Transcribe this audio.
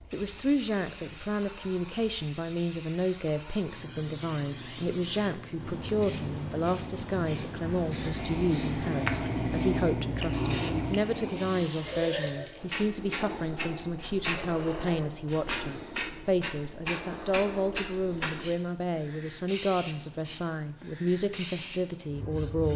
It was through Jacques that the plan of communication by means of a nosegay of pinks had been devised, and it was Jacques who procured him the last disguise that Clement was to use in Paris, as he hoped and trusted. He never took his eyes off Virginie. He seemed to be suffering from some acute and terrible pain as he watched her. Faces, as if that dull vaulted room in the grim Abbaye were the sunny gardens of Versailles, with music and festivity all abroad.